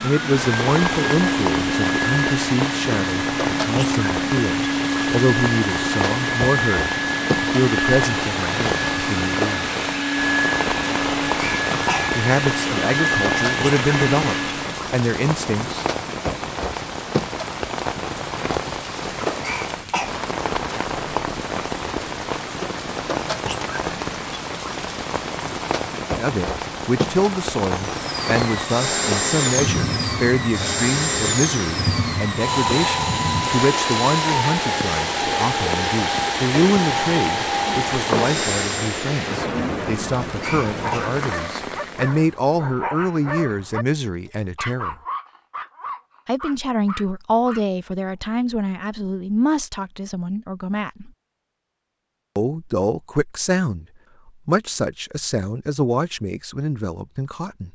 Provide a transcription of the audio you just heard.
It was the mournful influence of the unperceived shadow that caused him to feel, although he neither saw nor heard, to feel the presence of my mother within the room. Their habits of agriculture would have been developed, and their instincts of it, which tilled the soil, and was thus in some measure spared the extremes of misery and degradation to which the wandering hunter tribes were often reduced. They ruined the trade which was the lifeblood of New France. They stopped the current of her arteries, and made all her early years a misery and a terror. I've been chattering to her all day, for there are times when I absolutely must talk to someone or go mad. Oh, dull, quick sound, much such a sound as a watch makes when enveloped in cotton.